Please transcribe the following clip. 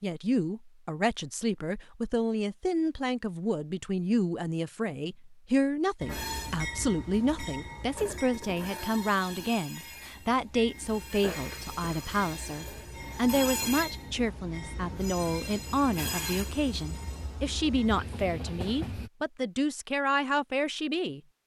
Yet you, a wretched sleeper, with only a thin plank of wood between you and the affray, hear nothing, absolutely nothing. Bessie's birthday had come round again, that date so fatal to Ida Palliser, and there was much cheerfulness at the Knoll in honour of the occasion. If she be not fair to me, what the deuce care I how fair she be?